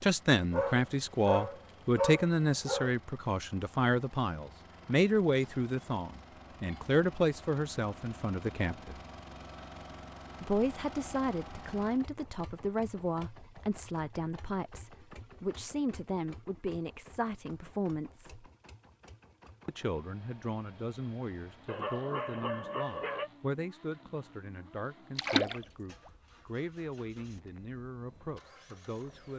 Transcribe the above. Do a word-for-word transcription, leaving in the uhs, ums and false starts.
Just then the crafty squaw, who had taken the necessary precaution to fire the piles, made her way through the throng, and cleared a place for herself in front of the captive. The boys had decided to climb to the top of the reservoir and slide down the pipes, which seemed to them would be an exciting performance. The children had drawn a dozen warriors to the door of the nearest lodge, where they stood clustered in a dark and savage group, gravely awaiting the nearer approach of those who had